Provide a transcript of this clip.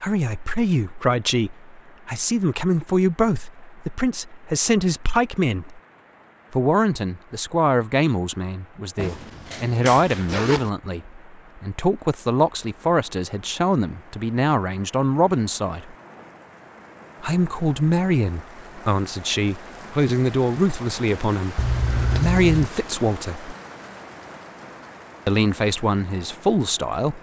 "Hurry, I pray you," cried she. "I see them coming for you both. The Prince has sent his pikemen." For Warrenton, the Squire of Gamel's man, was there, and had eyed him malevolently, and talk with the Locksley foresters had shown them to be now ranged on Robin's side. "I am called Marian," answered she, closing the door ruthlessly upon him. "Marian Fitzwalter." The lean-faced one, his full style,